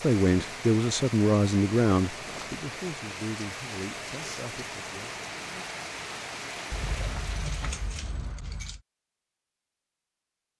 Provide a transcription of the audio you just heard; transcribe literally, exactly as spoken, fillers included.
They went, there was a sudden rise in the ground, but the horse was moving heavily just south of the